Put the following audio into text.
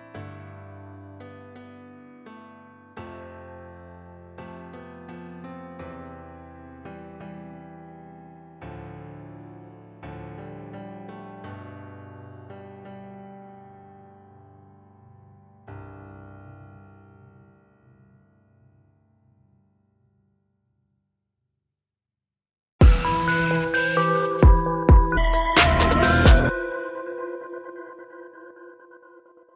(no speech)